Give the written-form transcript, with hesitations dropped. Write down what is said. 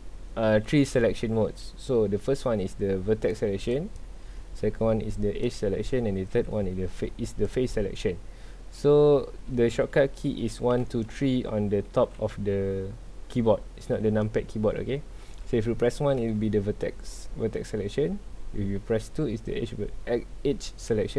3 selection modes. So the first one is the vertex selection, second one is the edge selection, and the third one is the face selection. So the shortcut key is 1, 2, 3 on the top of the keyboard. It's not the numpad keyboard, okay? So if you press 1, it will be the vertex selection. If you press 2, it's the edge selection.